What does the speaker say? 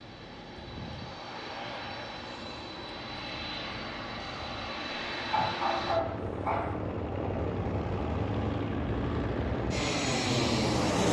(no speech)